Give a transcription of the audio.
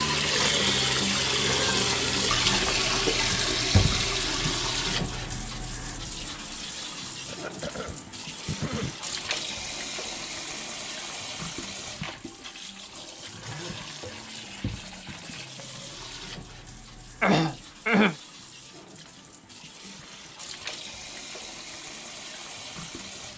(no speech)